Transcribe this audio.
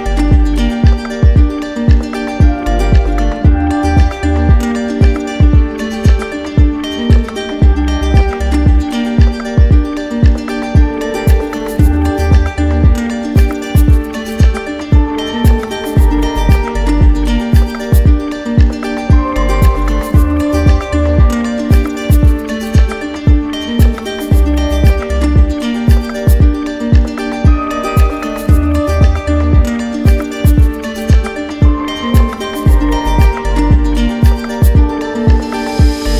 (no speech)